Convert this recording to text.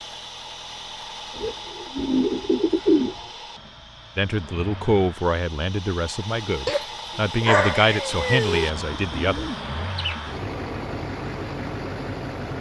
Entered the little cove where I had landed the rest of my goods, not being able to guide it so handily as I did the other.